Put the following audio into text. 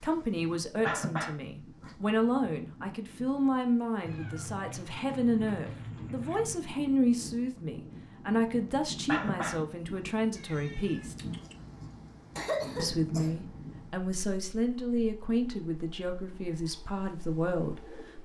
Company was irksome to me. When alone, I could fill my mind with the sights of heaven and earth. The voice of Henry soothed me, and I could thus cheat myself into a transitory peace. With me, and was so slenderly acquainted with the geography of this part of the world,